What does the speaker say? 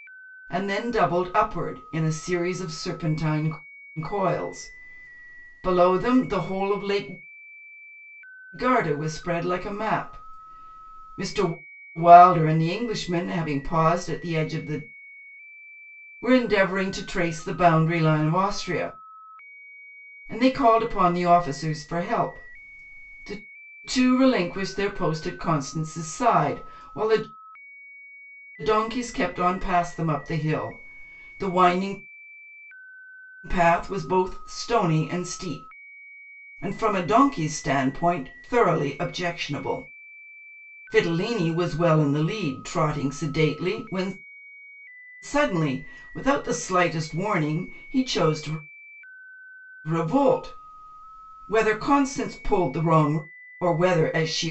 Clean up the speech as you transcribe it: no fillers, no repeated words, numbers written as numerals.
and then doubled upward in a series of serpentine coils. Below them the whole of Lake Garda was spread like a map. Mr. Wilder and the Englishmen, having paused at the edge of the were endeavouring to trace the boundary line of Austria, and they called upon the officers for help. The two relinquished their post at Constance's side, while the donkeys kept on past them up the hill. The winding path was both stony and steep, and from a donkey's standpoint thoroughly objectionable. Fidilini was well in the lead, trotting sedately, when suddenly, without the slightest warning, he chose to revolt. Whether Constance pulled the wrong, or whether, as she